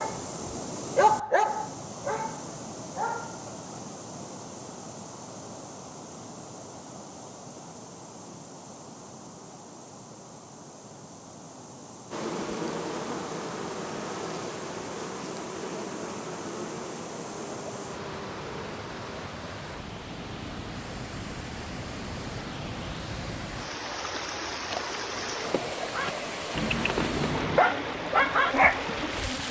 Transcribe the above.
(no speech)